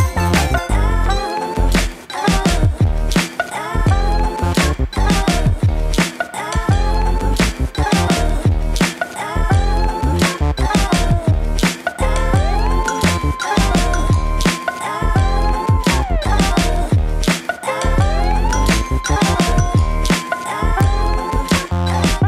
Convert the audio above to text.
(no speech)